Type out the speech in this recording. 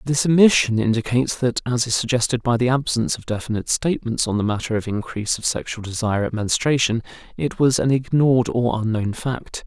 This omission indicates that, as is suggested by the absence of definite statements on the matter of increase of sexual desire at menstruation, it was an ignored or unknown fact.